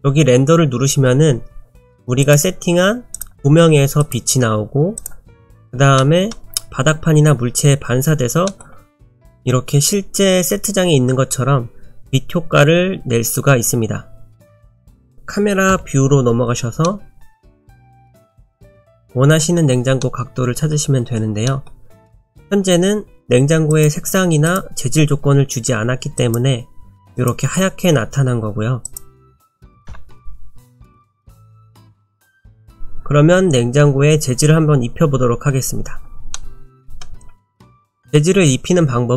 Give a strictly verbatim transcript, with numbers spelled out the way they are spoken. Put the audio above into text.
여기 렌더를 누르시면은 우리가 세팅한 조명에서 빛이 나오고 그 다음에 바닥판이나 물체에 반사돼서 이렇게 실제 세트장에 있는 것처럼 빛 효과를 낼 수가 있습니다. 카메라 뷰로 넘어가셔서 원하시는 냉장고 각도를 찾으시면 되는데요. 현재는 냉장고의 색상이나 재질 조건을 주지 않았기 때문에 이렇게 하얗게 나타난 거고요. 그러면 냉장고에 재질을 한번 입혀보도록 하겠습니다. 재질을 입히는 방법